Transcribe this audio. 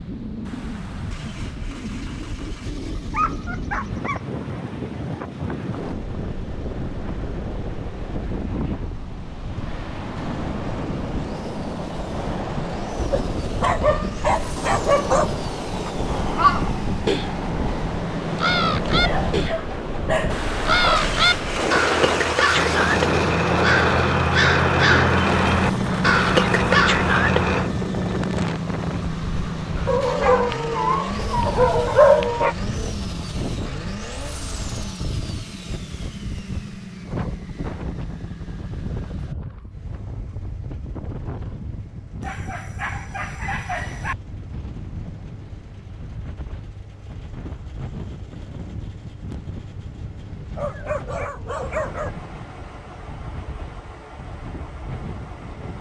(no speech)